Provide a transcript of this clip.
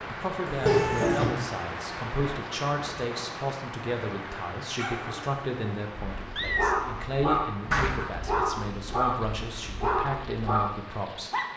Coffer double sides, composed of charred stakes fastened together with ties, should be constructed in their appointed place, and clay in wicker baskets made of small brushes should be packed in among the props.